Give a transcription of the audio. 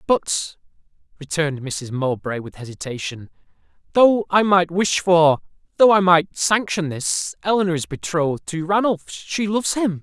But, returned Mrs. Mowbray with hesitation, though I might sanction this, Eleanor is betrothed to Ranulph. She loves him.